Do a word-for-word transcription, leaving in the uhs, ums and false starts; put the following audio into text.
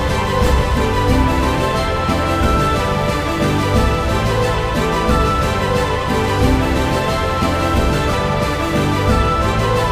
(no speech)